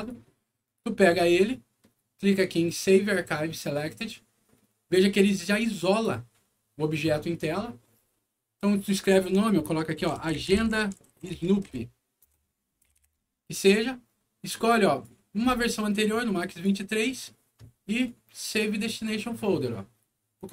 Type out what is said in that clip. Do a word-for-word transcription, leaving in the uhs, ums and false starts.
tu pega ele, clica aqui em Save Archive Selected. Veja que ele já isola o objeto em tela. Então, tu escreve o nome, eu coloco aqui, ó, Agenda Snoopy. Que seja, escolhe, ó, uma versão anterior no Max vinte e três e Save Destination Folder, ó.